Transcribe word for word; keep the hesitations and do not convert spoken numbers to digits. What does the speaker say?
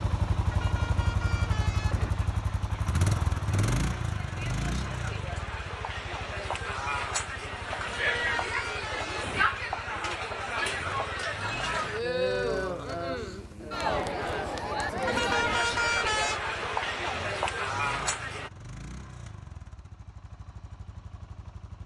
(no speech)